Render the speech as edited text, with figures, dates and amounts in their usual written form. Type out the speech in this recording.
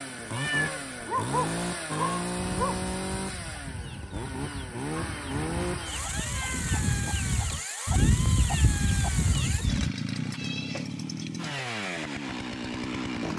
(no speech)